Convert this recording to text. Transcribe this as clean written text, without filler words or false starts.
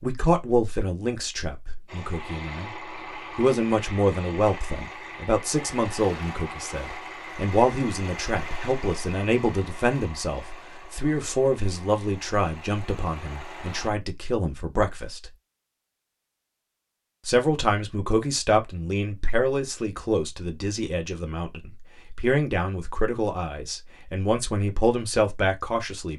We caught Wolf in a lynx trap, Mukoki and I. He wasn't much more than a whelp then, about 6 months old, Mukoki said, and while he was in the trap, helpless and unable to defend himself, 3 or 4 of his lovely tribe jumped upon him and tried to kill him for breakfast. Several times Mukoki stopped and leaned perilously close to the dizzy edge of the mountain, peering down with critical eyes, and once when he pulled himself back cautiously